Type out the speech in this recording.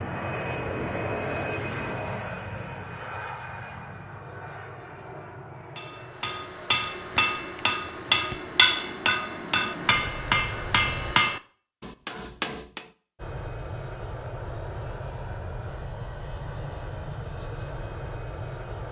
(no speech)